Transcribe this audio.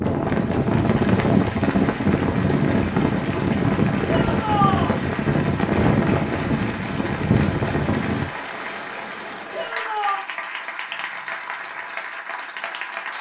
(no speech)